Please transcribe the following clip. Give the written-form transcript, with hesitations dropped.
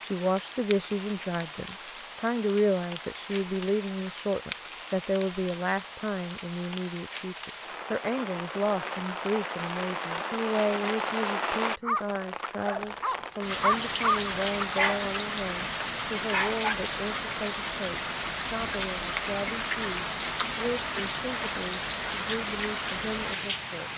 She washed the dishes and dried them, trying to realize that she would be leaving them shortly, that there would be a last time in the immediate future. Her anger was lost in grief and amazement, in a way in which Mrs. Pennington's eyes traveled from the unbecoming brown veil on her head to her warm but antiquated coat, stopping over shabby shoes, which instinctively grew beneath the hem of her skirt.